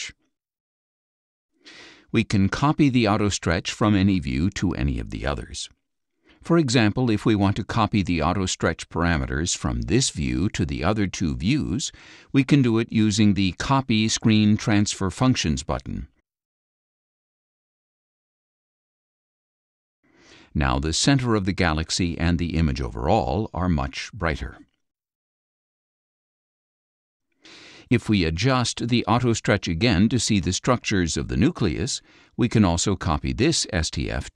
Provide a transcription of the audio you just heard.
We can copy the AutoStretch from any view to any of the others. For example, if we want to copy the AutoStretch parameters from this view to the other two views, we can do it using the Copy Screen Transfer Functions button. Now the center of the galaxy and the image overall are much brighter. If we adjust the AutoStretch again to see the structures of the nucleus, we can also copy this STF